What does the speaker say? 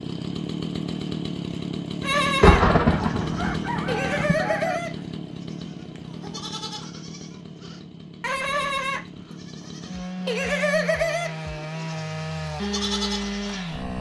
(no speech)